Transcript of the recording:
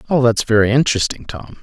Oh, that's very interesting, Tom.